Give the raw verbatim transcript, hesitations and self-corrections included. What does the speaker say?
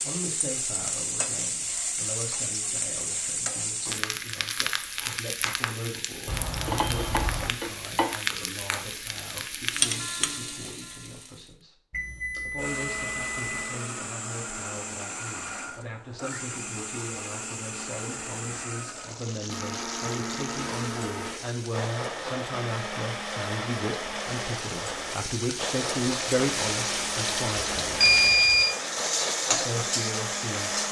on the safe side of the game. On the west side side of the game, to you know get let people know before under the law that allows between sixty forty to the officers. Upon this, the captain proclaimed to have more power without me. But after some difficulty and after their solemn promises of amendment, I was taken on board, and were, some time after, soundly whipped and picketed, after which they proved very honest and quiet. The first year of fear.